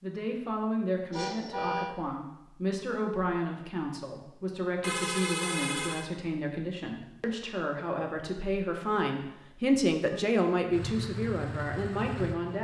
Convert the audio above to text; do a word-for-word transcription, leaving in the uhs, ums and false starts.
The day following their commitment to Occoquan, Mister O'Brien of Council was directed to see the woman to ascertain their condition. He urged her, however, to pay her fine, hinting that jail might be too severe on her and might bring on death.